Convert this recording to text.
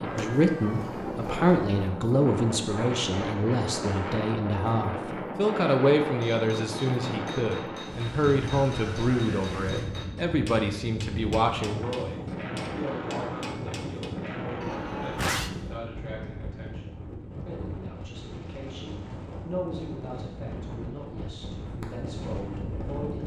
It was written, apparently in a glow of inspiration, in less than a day and a half. Phil got away from the others as soon as he could, and hurried home to brood over it. Everybody seemed to be watching Roy. Without attracting attention. Without justification, nor was it without effect on the novelist, who thenceforward avoided